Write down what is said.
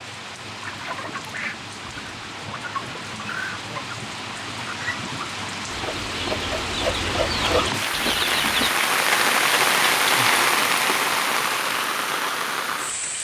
(no speech)